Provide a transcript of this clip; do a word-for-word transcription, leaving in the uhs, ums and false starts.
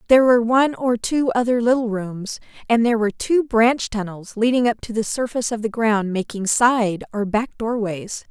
There were one or two other little rooms, and there were two branch tunnels leading up to the surface of the ground, making side or back doorways.